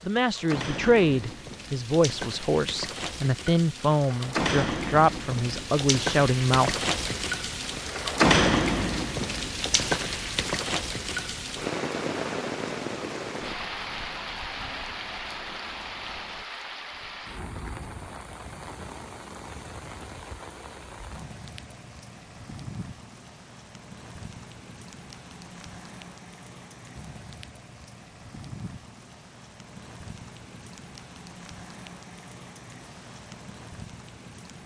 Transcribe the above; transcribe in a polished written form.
The master is betrayed! His voice was hoarse, and a thin foam dropped from his ugly, shouting mouth.